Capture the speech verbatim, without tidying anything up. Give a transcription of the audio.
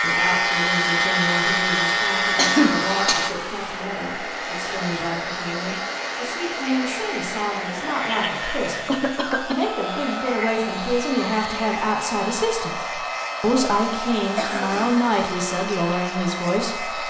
Good afternoon, the general business conference of the Washington Court order. It's going by for Henry. The sweet man surely Solomon is not like a pest. To make a good bit away from prison, you'll have to have outside assistance. Suppose I came tomorrow night, he said, lowering his voice.